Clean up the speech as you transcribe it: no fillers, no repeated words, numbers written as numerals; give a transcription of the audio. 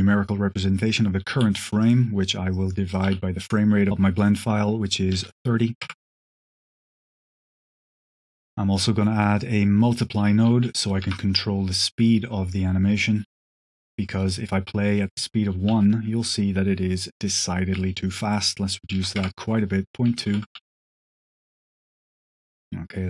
numerical representation of the current frame, which I will divide by the frame rate of my blend file, which is 30. I'm also going to add a multiply node so I can control the speed of the animation, because if I play at the speed of 1, you'll see that it is decidedly too fast. Let's reduce that quite a bit, 0.2. Okay,